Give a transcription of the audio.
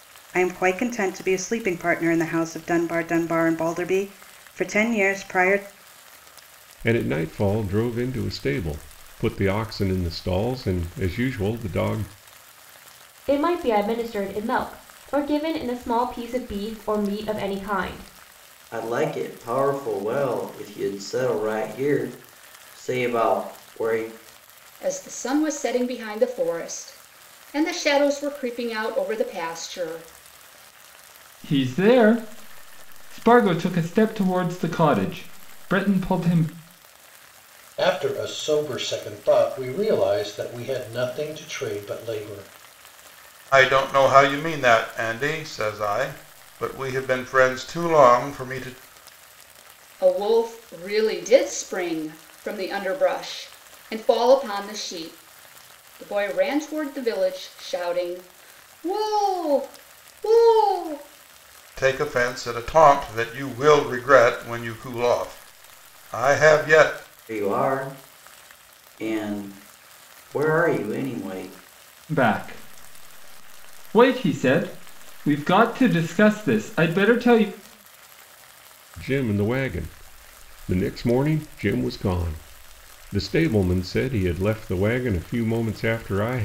I am quite content to be a sleeping partner in the house of Dunbar, Dunbar and Balderby for 10 years prior. And at nightfall drove into a stable, put the oxen in the stalls, and, as usual, the dog. It might be administered in milk, or given in a small piece of beef or meat of any kind. I'd like it powerful well if you'd settle right here, say about where. As the sun was setting behind the forest, and the shadows were creeping out over the pasture. He's there. Spargo took a step towards the cottage. Breton pulled him. After a sober second thought, we realized that we had nothing to trade but labor. I don't know how you mean that, Andy, says I, but we have been friends too long for me to... A wolf really did spring from the underbrush and fall upon the sheep. The boy ran toward the village, shouting, "Whoa! Whoa!" Take offense at a taunt that you will regret when you cool off. I have yet. Here you are. And where are you anyway? Back. Wait, he said. We've got to discuss this. I'd better tell you. Jim in the wagon. The next morning, Jim was gone. The stableman said he had left the wagon a few moments after I